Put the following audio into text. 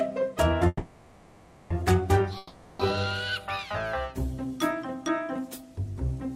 (no speech)